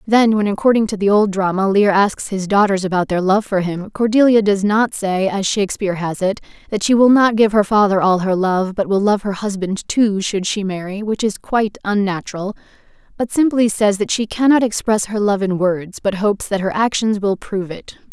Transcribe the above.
Then, when according to the old drama, Lear asks his daughters about their love for him, Cordelia does not say, as Shakespeare has it, that she will not give her father all her love, but will love her husband too should she marry, which is quite unnatural, but simply says that she cannot express her love in words, but hopes that her actions will prove it.